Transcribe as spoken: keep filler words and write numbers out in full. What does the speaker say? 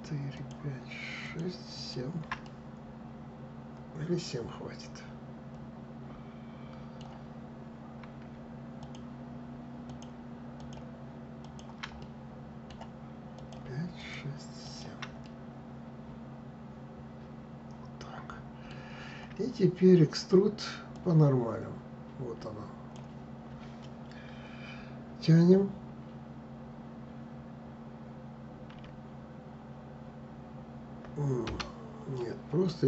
четыре, пять, шесть, семь. Или семь хватит. пять, шесть, семь. Вот так. И теперь экструд по нормалям. Вот оно. Тянем. Нет, просто